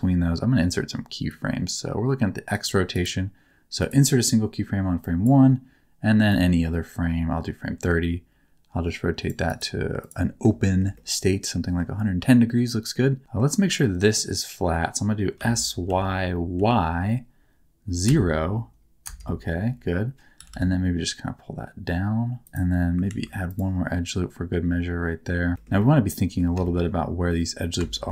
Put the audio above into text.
between those. I'm going to insert some keyframes. So we're looking at the X rotation. So insert a single keyframe on frame 1, and then any other frame. I'll do frame 30. I'll just rotate that to an open state, something like 110 degrees looks good. Let's make sure this is flat. So I'm gonna do SYY 0. Okay, good. And then maybe just kind of pull that down, and then maybe add one more edge loop for good measure right there. Now we want to be thinking a little bit about where these edge loops